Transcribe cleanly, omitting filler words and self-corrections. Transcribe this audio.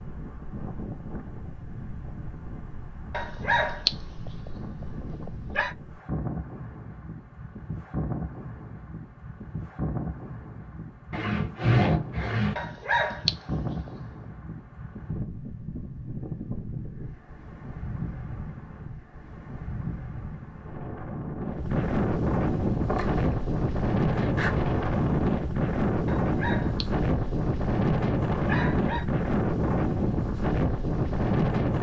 (no speech)